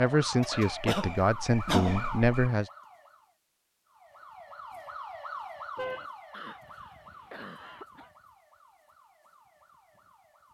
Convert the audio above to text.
Ever since he escaped the godsend boom, never has...